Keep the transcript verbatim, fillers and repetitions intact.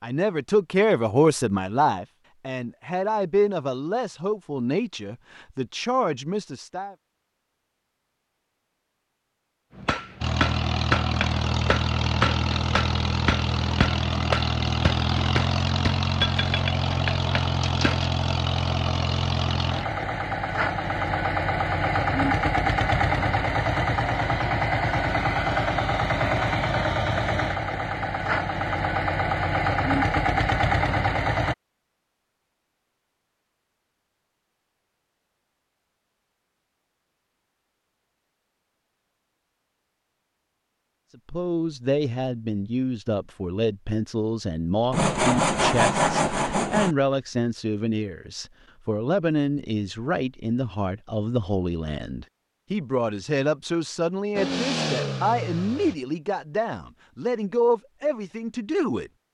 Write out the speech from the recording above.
I never took care of a horse in my life, and had I been of a less hopeful nature, the charge Mister Stav... Suppose they had been used up for lead pencils and moth-toothed chests and relics and souvenirs, for Lebanon is right in the heart of the Holy Land. He brought his head up so suddenly at this that I immediately got down, letting go of everything to do it.